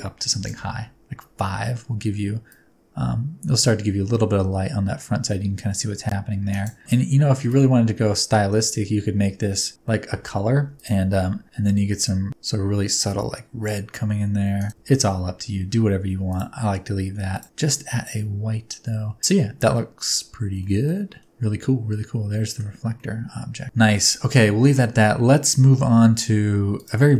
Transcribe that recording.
up to something high. Like 5 will give you, it'll start to give you a little bit of light on that front side. You can kind of see what's happening there. And you know, if you really wanted to go stylistic, you could make this like a color, and then you get some sort of really subtle like red coming in there. It's all up to you. Do whatever you want. I like to leave that just at a white though. So yeah, that looks pretty good. Really cool, really cool. There's the reflector object. Nice. Okay, we'll leave that at that. Let's move on to a very